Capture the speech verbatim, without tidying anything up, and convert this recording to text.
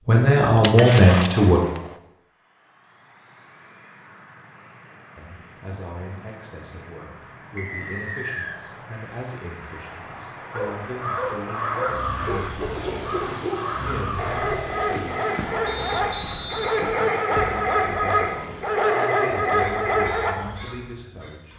When there are more men to work, as are in excess of work, with the inefficients, and as inefficients, there are things to linger and to obscure. Here the opposite truth is that there are, above all, causes of irritation not to be discouraged